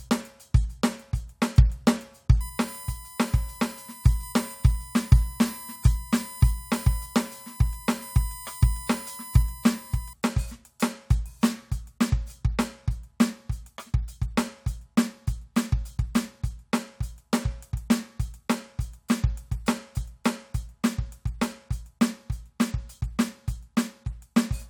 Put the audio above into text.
(no speech)